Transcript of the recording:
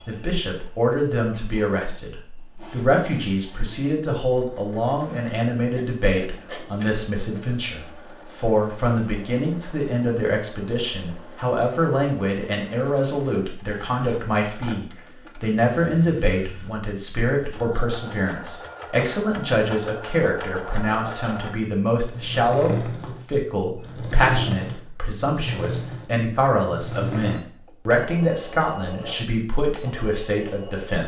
The bishop ordered them to be arrested. The refugees proceeded to hold a long and animated debate on this misadventure, for from the beginning to the end of their expedition, however languid and irresolute their conduct might be, they never in debate wanted spirit or perseverance. Excellent judges of character pronounced him to be the most shallow, fickle, passionate, presumptuous, and garrulous of men, directing that Scotland should be put into a state of defense.